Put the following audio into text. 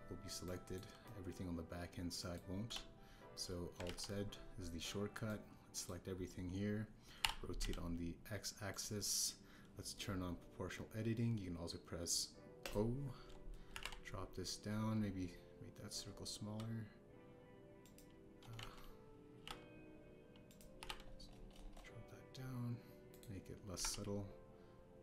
will be selected. Everything on the back end side won't. So Alt-Z is the shortcut. Let's select everything here. Rotate on the X-axis. Let's turn on proportional editing. You can also press O. Drop this down. Maybe make that circle smaller. Drop that down. Make it less subtle.